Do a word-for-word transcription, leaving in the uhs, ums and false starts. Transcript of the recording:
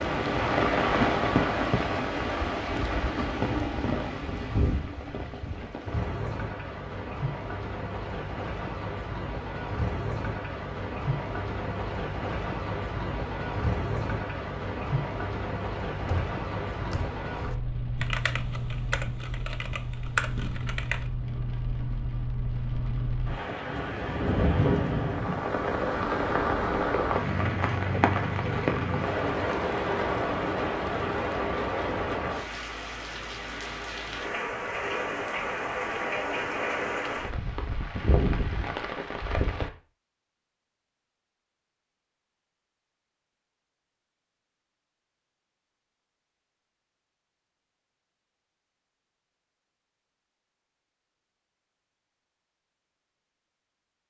(no speech)